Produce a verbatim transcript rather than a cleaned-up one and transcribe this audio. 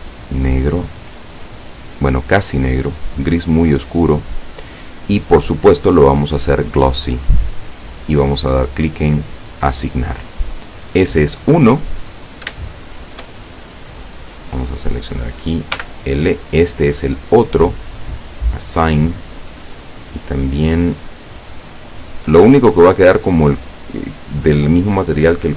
negro, bueno, casi negro, gris muy oscuro, y por supuesto lo vamos a hacer glossy y vamos a dar clic en asignar. Ese es uno. Vamos a seleccionar aquí L, este es el otro, assign, y también lo único que va a quedar como el del mismo material que el